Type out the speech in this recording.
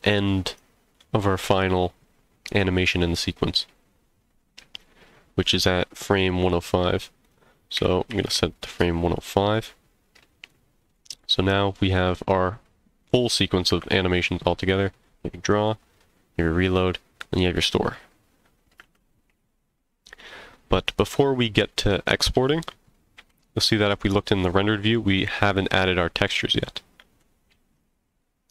end of our final animation in the sequence, which is at frame 105. So I'm going to set it to frame 105. So now we have our full sequence of animations all together. You can draw, you have your reload, and you have your store. But before we get to exporting, you'll see that if we looked in the rendered view, we haven't added our textures yet.